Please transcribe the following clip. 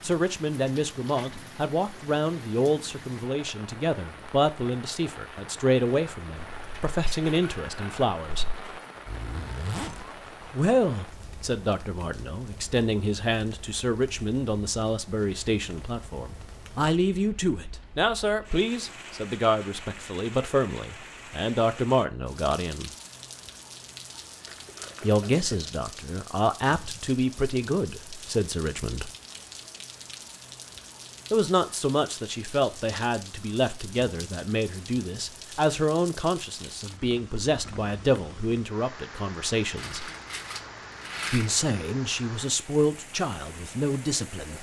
Sir Richmond and Miss Grammont had walked round the old circumvallation together, but Belinda Seyffert had strayed away from them, professing an interest in flowers. "Well," said Dr. Martineau, extending his hand to Sir Richmond on the Salisbury station platform, "I leave you to it." "Now, sir, please," said the guard respectfully but firmly, and Dr. Martineau got in. "Your guesses, Doctor, are apt to be pretty good," said Sir Richmond. It was not so much that she felt they had to be left together that made her do this, as her own consciousness of being possessed by a devil who interrupted conversations. "Been saying she was a spoiled child with no discipline,"